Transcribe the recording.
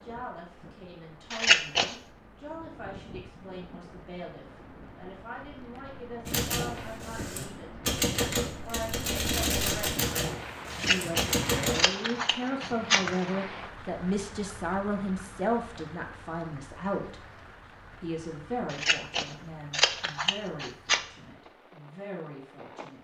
Jarlath came and told me, Jarlath I should explain was the bailiff, and if I didn't like it as well, I might leave it. Or I could take it right. He was very careful, however, that Mr. Cyril himself did not find this out. He is a very fortunate man, very fortunate